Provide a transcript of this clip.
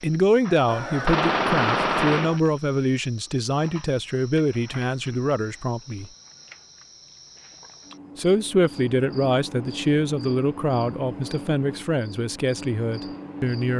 In going down, you put the craft through a number of evolutions designed to test your ability to answer the rudders promptly. So swiftly did it rise that the cheers of the little crowd of Mr. Fenwick's friends were scarcely heard. Near